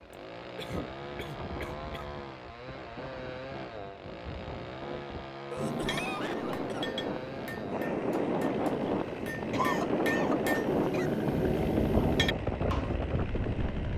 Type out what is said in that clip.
(no speech)